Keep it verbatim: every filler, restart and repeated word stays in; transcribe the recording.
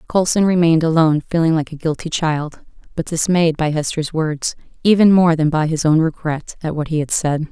Coulson remained alone, feeling like a guilty child, but dismayed by Hester's words, even more than by his own regret at what he had said.